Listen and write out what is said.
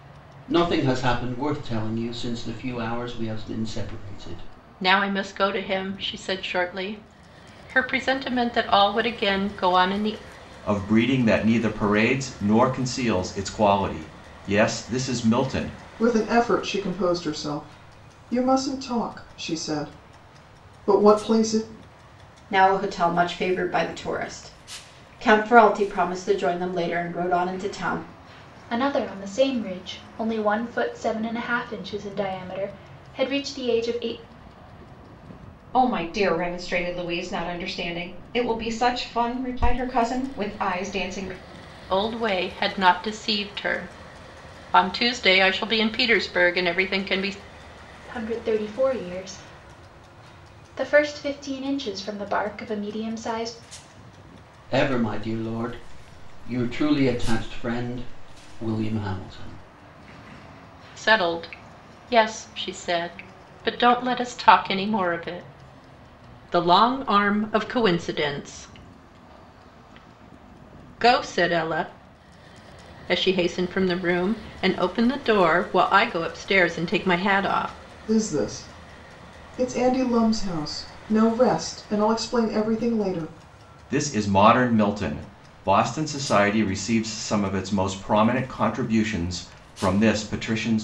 Nothing has happened worth telling you since the few hours we have been separated. Now I must go to him, she said shortly. Her presentiment that all would again go on in the of breeding that neither parades nor conceals its quality. Yes, this is Milton. With an effort she composed herself. You mustn't talk, she said. But what place it? Now a hotel much favored by the tourist. Count Ferralti promised to join them later and rode on into town. Another on the same ridge, only 1 foot 7½ inches in diameter, had reached the age of 8. Oh, my dear, remonstrated Louise, not understanding. It will be such fun, replied her cousin, with eyes dancing. Old way had not deceived her. On Tuesday I shall be in Petersburg, and everything can be 134 years. The first 15 inches from the bark of a medium-sized. Ever, my dear lord, your truly attached friend, William Hamilton. Settled. Yes, she said, but don't let us talk any more of it. The long arm of coincidence. Go, said Ella, as she hastened from the room, and open the door while I go upstairs and take my hat off. Who's this? It's Andy Lum's house. No, rest, and I'll explain everything later. This is modern Milton. Boston society receives some of its most prominent contributions from this patrician's